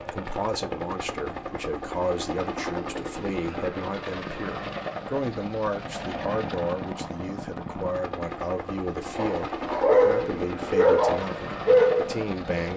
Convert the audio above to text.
composite monster which had caused the other troops to flee had not yet appeared. During the march, the ardor which the youth had acquired when out of view of the field rapidly faded to nothing. The team, Bang,